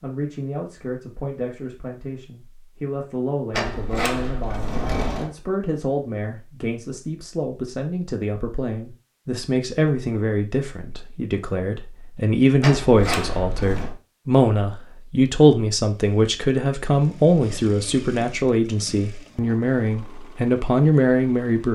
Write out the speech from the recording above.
On reaching the outskirts of Poindexter's plantation, he left the lowland to lower in the bottom, and spurred his old mare against the steep slope ascending to the upper plain. "This makes everything very different," he declared, and even his voice was altered. "Mona, you told me something which could have come only through a supernatural agency. And upon your marrying Mary Brew,